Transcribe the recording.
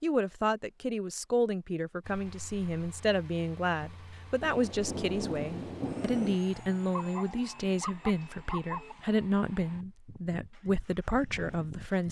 You would have thought that Kitty was scolding Peter for coming to see him instead of being glad, but that was just Kitty's way. Sad indeed and lonely would these days have been for Peter, had it not been that with the departure of the friends